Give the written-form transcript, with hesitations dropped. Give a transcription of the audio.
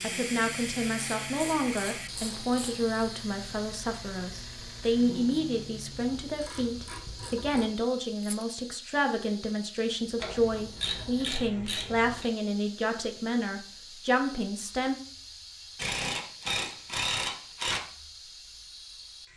I could now contain myself no longer, and pointed her out to my fellow sufferers. They immediately sprang to their feet, began indulging in the most extravagant demonstrations of joy, weeping, laughing in an idiotic manner, jumping, stamping.